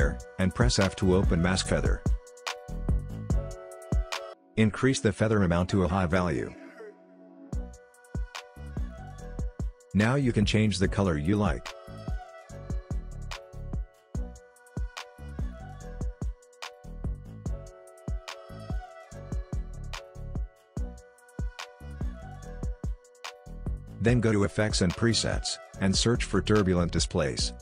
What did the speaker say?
and press F to open mask feather. Increase the feather amount to a high value. Now you can change the color you like. Then go to Effects and Presets, and search for Turbulent Displace.